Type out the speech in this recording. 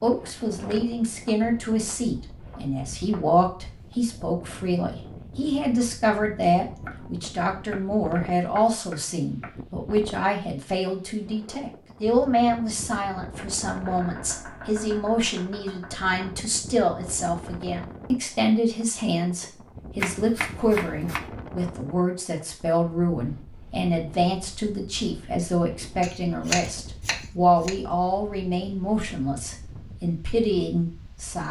Oakes was leading Skinner to a seat, and as he walked, he spoke freely. He had discovered that which Dr. Moore had also seen, but which I had failed to detect. The old man was silent for some moments. His emotion needed time to still itself again. He extended his hands, his lips quivering with the words that spelled ruin, and advanced to the chief as though expecting arrest, while we all remained motionless in pitying silence.